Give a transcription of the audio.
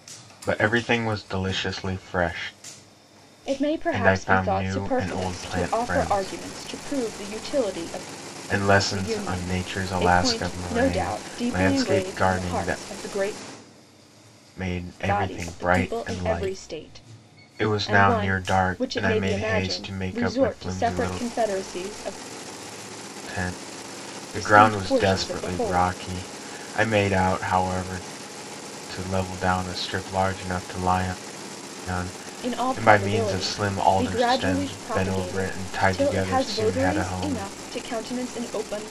but everything was deliciously fresh. It may perhaps be thought superfluous to offer arguments to prove the utility of and lessons on nature's Alaska moraine, landscape gardening that made everything bright and light. It was now near dark, and I made haste to make up my flimsy little tent. The ground was desperately rocky. I made out, however, to level down a strip large enough to lie on, and by means of slim alder stems bent over it and tied together soon had a home. To countenance an open